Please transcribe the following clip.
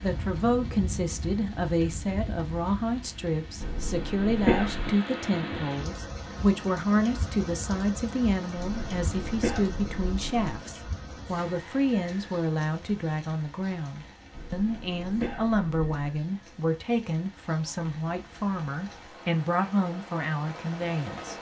The travois consisted of a set of rawhide strips securely lashed to the tent poles, which were harnessed to the sides of the animal as if he stood between shafts, while the free ends were allowed to drag on the ground. And a lumber wagon were taken from some white farmer and brought home for our conveyance.